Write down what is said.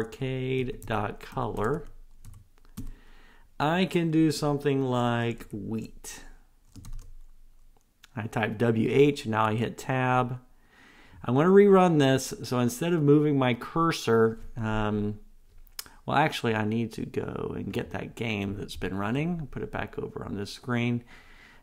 arcade.color. I can do something like wheat. I type WH, now I hit tab. I'm going to rerun this, so instead of moving my cursor, well actually I need to go and get that game that's been running, put it back over on this screen.